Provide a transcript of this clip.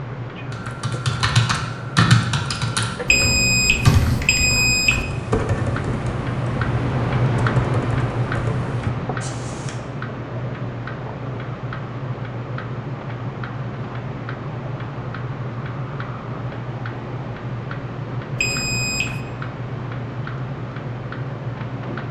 (no speech)